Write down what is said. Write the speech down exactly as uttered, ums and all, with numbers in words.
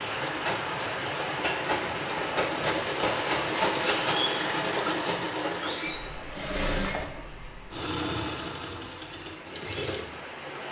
(no speech)